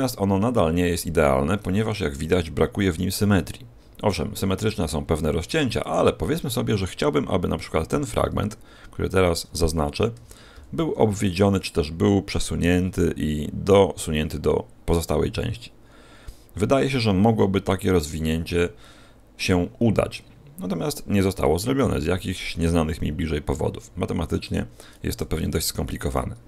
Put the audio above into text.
Natomiast ono nadal nie jest idealne, ponieważ jak widać brakuje w nim symetrii. Owszem, symetryczne są pewne rozcięcia, ale powiedzmy sobie, że chciałbym, aby na przykład ten fragment, który teraz zaznaczę, był obwiedziony, czy też był przesunięty i dosunięty do pozostałej części. Wydaje się, że mogłoby takie rozwinięcie się udać. Natomiast nie zostało zrobione z jakichś nieznanych mi bliżej powodów. Matematycznie jest to pewnie dość skomplikowane.